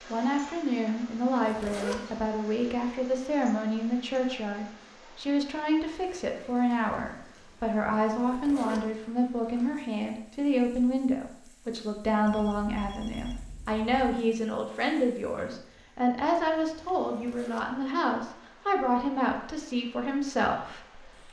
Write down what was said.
One afternoon, in the library, about a week after the ceremony in the churchyard, she was trying to fix it for an hour, but her eyes often wandered from the book in her hand to the open window, which looked down the long avenue. "I know he's an old friend of yours, and as I was told you were not in the house, I brought him out to see for himself."